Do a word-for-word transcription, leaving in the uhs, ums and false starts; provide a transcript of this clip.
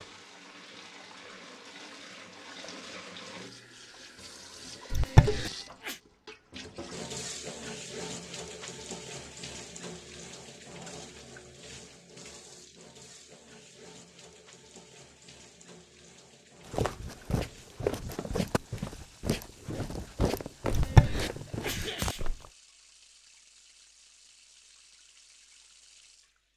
(no speech)